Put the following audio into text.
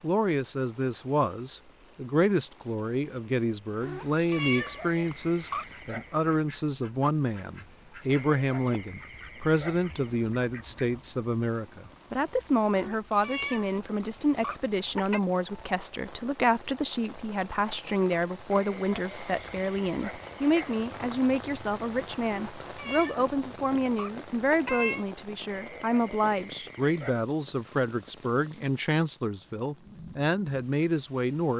Glorious as this was, the greatest glory of Gettysburg lay in the experiences and utterances of one man, Abraham Lincoln, President of the United States of America. But at this moment her father came in from a distant expedition on the moors with Kester to look after the sheep he had pasturing there before the winter set fairly in. "You make me, as you make yourself, a rich man. The world opens before me anew, and very brilliantly, to be sure. I am obliged." Great battles of Fredericksburg and Chancellorsville, and had made his way north